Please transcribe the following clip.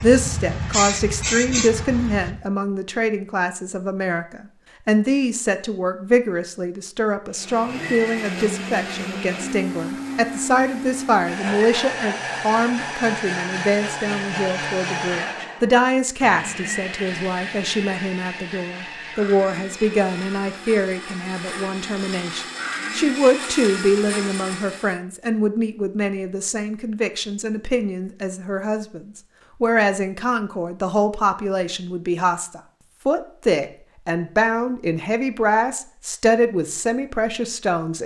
This step caused extreme discontent among the trading classes of America, and these set to work vigorously to stir up a strong feeling of disaffection against England. At the sight of this fire, the militia and armed countrymen advanced down the hill toward the bridge. "The die is cast," he said to his wife as she met him at the door. "The war has begun, and I fear it can have but one termination." She would, too, be living among her friends, and would meet with many of the same convictions and opinions as her husband's, whereas in Concord the whole population would be hostile. Foot thick, and bound in heavy brass, studded with semi-precious stones